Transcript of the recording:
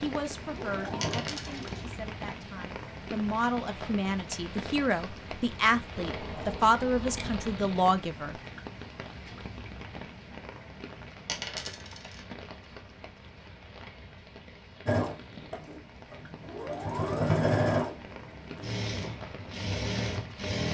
He was for her, in everything that she said at that time, the model of humanity, the hero, the athlete, the father of his country, the lawgiver.